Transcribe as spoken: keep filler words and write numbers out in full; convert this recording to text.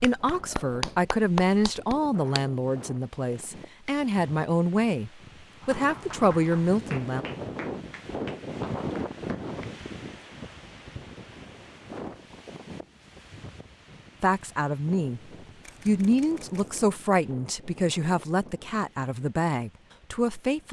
In Oxford, I could have managed all the landlords in the place and had my own way, with half the trouble your Milton landlord. Facts out of me. You needn't look so frightened because you have let the cat out of the bag. To a faithful